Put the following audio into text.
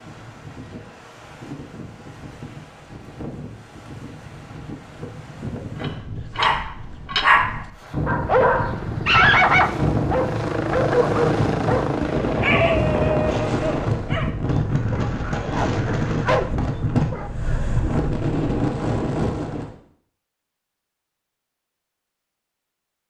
(no speech)